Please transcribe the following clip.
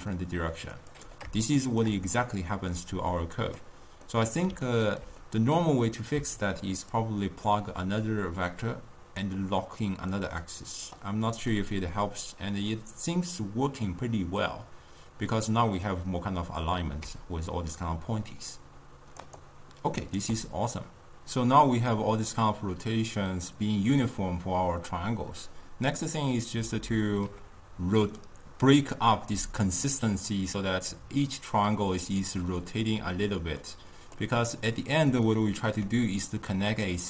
different direction. This is what exactly happens to our code. So I think the normal way to fix that is probably plug another vector and lock in another axis. I'm not sure if it helps, and it seems working pretty well because now we have more kind of alignment with all these kind of pointies. Okay, this is awesome. So now we have all these kind of rotations being uniform for our triangles. Next thing is just to break up this consistency so that each triangle is rotating a little bit. Because at the end, what we try to do is to connect a